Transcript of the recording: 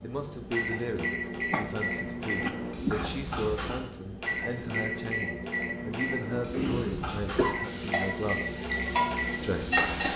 It must have been delirium, she fancied too, but she saw a phantom enter her chamber, and even heard the noise of men extracting her gloves. Strange.